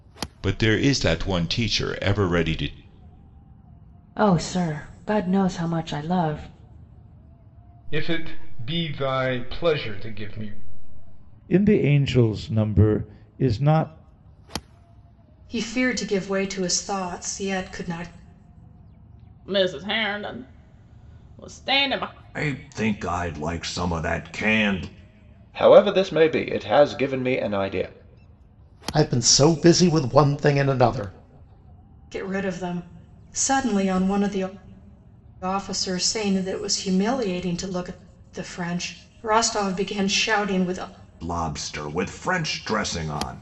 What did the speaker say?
But there is that one teacher ever ready to... Oh, sir, God knows how much I love... If it be thy pleasure to give me... In the angels' number is not... He feared to give way to his thoughts, yet could not... Mrs. Harrington was standing by... I think I'd like some of that canned... However this may be, it has given me an idea. I've been so busy with one thing and another. Get rid of them. Suddenly on one of the officers saying that it was humiliating to look at the French, Rostov began shouting with... Lobster with French dressing on.